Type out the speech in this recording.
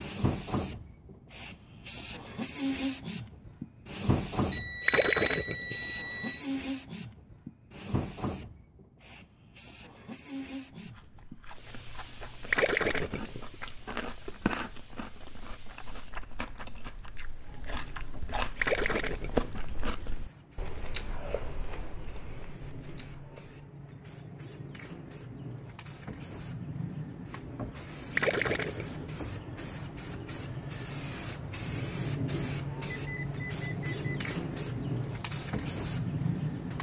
(no speech)